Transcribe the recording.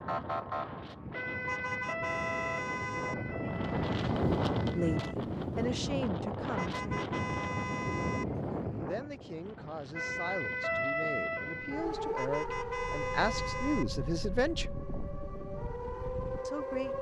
Lady, and ashamed to come to him. Then the king causes silence to be made, and appeals to Eric and asks news of his adventure. So great